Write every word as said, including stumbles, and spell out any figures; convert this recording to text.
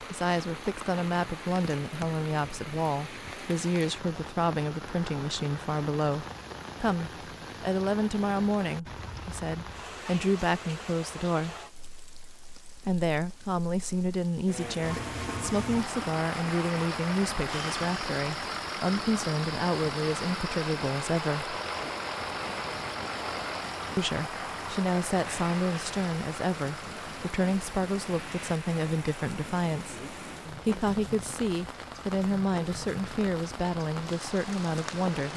His eyes were fixed on a map of London that hung on the opposite wall. His ears heard the throbbing of the printing machine far below. "Come, at eleven tomorrow morning," he said, and drew back and closed the door. And there, calmly seated in an easy-chair, smoking a cigar and reading an evening newspaper was Rathbury, unconcerned and outwardly as imperturbable as ever. Hoosier. She now sat somber and stern as ever, returning Spargo's look with something of indifferent defiance. He thought he could see that in her mind a certain fear was battling with a certain amount of wonder